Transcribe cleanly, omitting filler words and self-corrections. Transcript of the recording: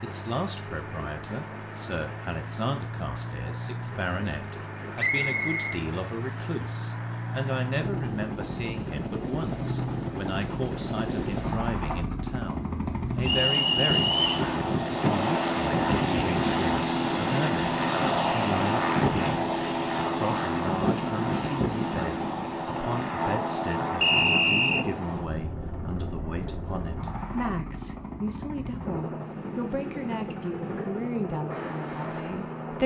Its last proprietor, Sir Alexander Carstairs, 6th Baronet, had been a good deal of a recluse, and I never remember seeing him but once, when I caught sight of him driving in the town, a very, very good man, who used to make pretty big calls of earnest as he lies at rest across a large unseemly bed, upon a bedstead that had indeed given way under the weight upon it. Max, you silly devil, you'll break your neck if you go careering down this lane that way.